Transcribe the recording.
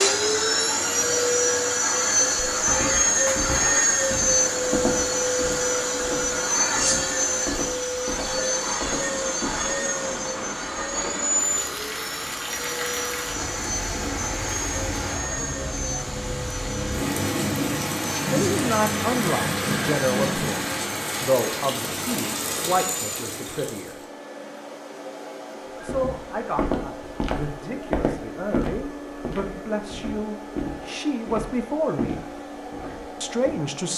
This is not unlike the general appearance, though of the two, whiteness is the prettier. So I got up ridiculously early, but bless you, she was before me. Strange to